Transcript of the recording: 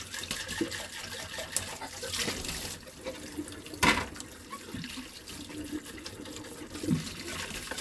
(no speech)